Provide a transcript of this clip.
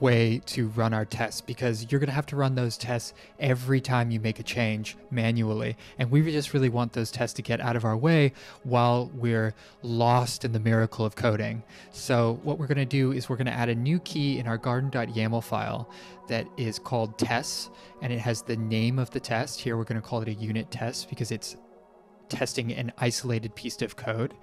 way to run our tests, because you're going to have to run those tests every time you make a change manually. And we just really want those tests to get out of our way while we're lost in the miracle of coding. So what we're going to do is we're going to add a new key in our garden.yaml file that is called tests, and it has the name of the test. Here we're going to call it a unit test because it's testing an isolated piece of code.